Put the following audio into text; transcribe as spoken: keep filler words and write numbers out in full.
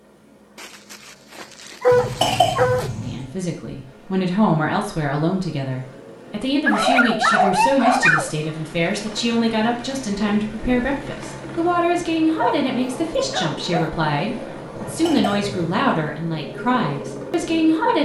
And physically, when at home or elsewhere alone together. At the end of a few weeks, she grew so used to the state of affairs that she only got up just in time to prepare breakfast. "The water is getting hot and it makes the fish jump," she replied. But soon the noise grew louder and like cries. "It was getting hot and